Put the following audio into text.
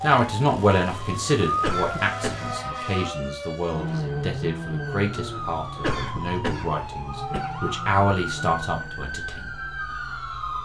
Now, it is not well enough considered to what accidents and occasions the world is indebted for the greatest part of those noble writings which hourly start up to entertain.